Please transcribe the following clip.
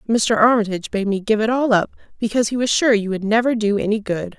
Mr. Armitage bade me give it all up, because he was sure you would never do any good.